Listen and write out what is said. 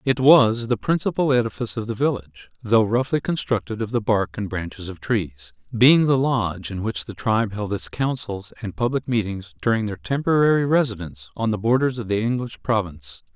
It was the principal edifice of the village, though roughly constructed of the bark and branches of trees, being the lodge in which the tribe held its councils and public meetings during their temporary residence on the borders of the English province.